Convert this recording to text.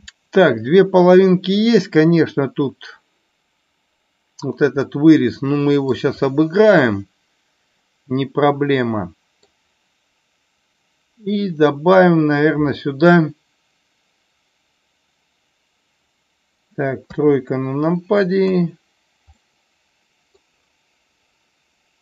Так, две половинки есть, конечно, тут вот этот вырез, но мы его сейчас обыграем, не проблема. И добавим, наверное, сюда. Так, тройка на нампаде.